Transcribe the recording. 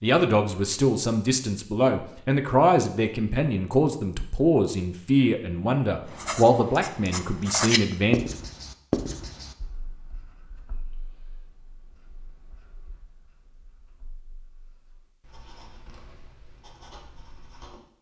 The other dogs were still some distance below, and the cries of their companion caused them to pause in fear and wonder, while the black men could be seen advancing.